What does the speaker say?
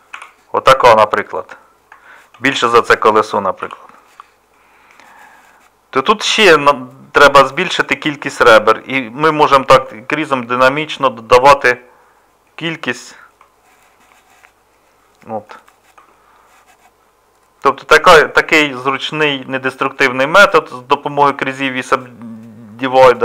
Отако, наприклад. Більше за це колесо, наприклад. То тут ще треба збільшити кількість ребер. І ми можемо так крізом динамічно додавати кількість. От. Тобто такий зручний недеструктивний метод з допомогою крізів і сабдівайдера.